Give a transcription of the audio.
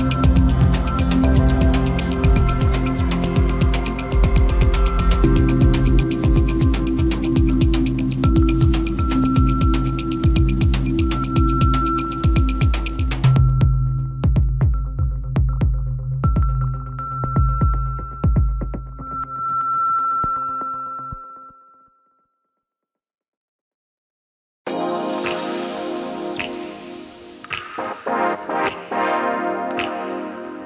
(no speech)